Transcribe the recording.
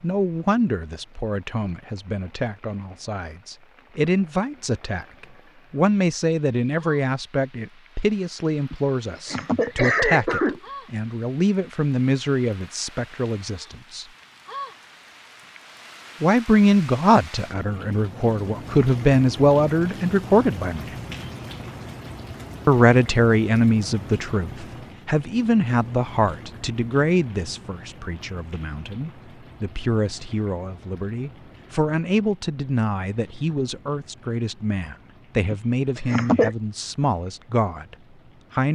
No wonder this poor atonement has been attacked on all sides. It invites attack. One may say that in every aspect it piteously implores us to attack it and relieve it from the misery of its spectral existence. Why bring in God to utter and record what could have been as well uttered and recorded by man? Hereditary enemies of the truth have even had the heart to degrade this first preacher of the mountain, the purest hero of liberty, for unable to deny that he was earth's greatest man. They have made of him heaven's smallest god.